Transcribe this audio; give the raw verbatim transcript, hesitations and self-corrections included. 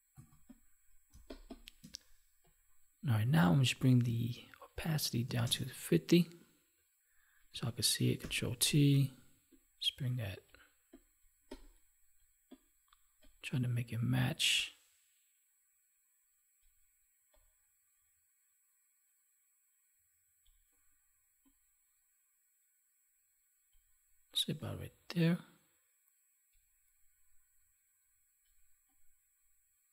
All right, now I'm just bring the opacity down to fifty, so I can see it. Control T, just bring that. Trying to make it match. Say about right there.